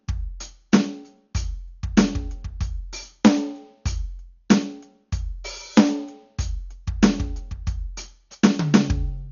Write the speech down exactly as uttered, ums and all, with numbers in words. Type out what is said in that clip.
(no speech)